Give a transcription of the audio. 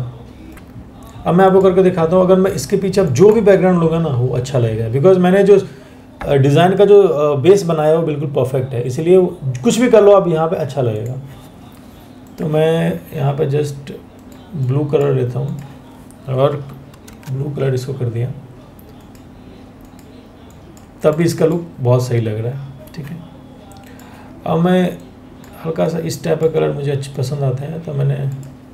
अब मैं आपको करके दिखाता हूँ। अगर मैं इसके पीछे अब जो भी बैकग्राउंड लूँगा ना वो अच्छा लगेगा, बिकॉज मैंने जो डिज़ाइन का जो बेस बनाया वो बिल्कुल परफेक्ट है, इसलिए कुछ भी कर लो आप यहाँ पे अच्छा लगेगा। तो मैं यहाँ पे जस्ट ब्लू कलर लेता हूँ और ब्लू कलर इसको कर दिया, तब भी इसका लुक बहुत सही लग रहा है। ठीक है, अब मैं हल्का सा इस टाइप का कलर मुझे अच्छे पसंद आते हैं, तो मैंने